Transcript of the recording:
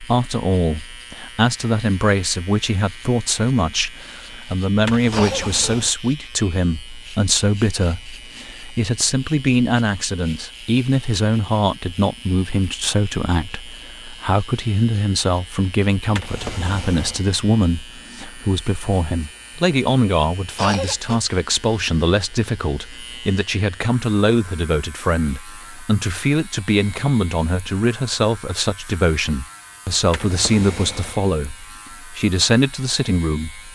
After all, as to that embrace of which he had thought so much, and the memory of which was so sweet to him, and so bitter, it had simply been an accident. Even if his own heart did not move him so to act, how could he hinder himself from giving comfort and happiness to this woman who was before him? Lady Ongar would find this task of expulsion the less difficult, in that she had come to loathe her devoted friend, and to feel it to be incumbent on her to rid herself of such devotion. Herself with the scene that was to follow. She descended to the sitting room,